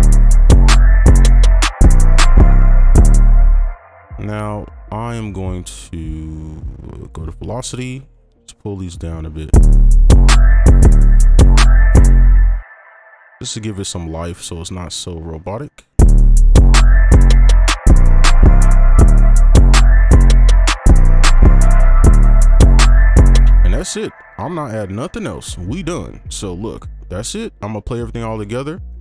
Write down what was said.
Now I am going to go to velocity. Let's pull these down a bit, just to give it some life so it's not so robotic. And that's it. I'm not adding nothing else. We done. So look, that's it. I'm gonna play everything all together.